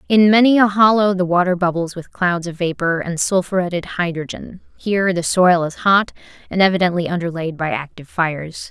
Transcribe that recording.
In many a hollow, the water bubbles with clouds of vapor and sulfuretted hydrogen. Here, the soil is hot and evidently underlaid by active fires.